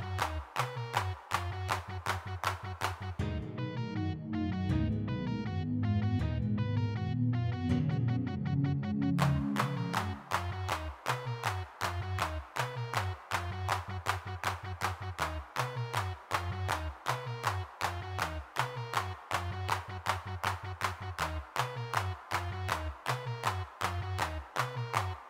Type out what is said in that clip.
(no speech)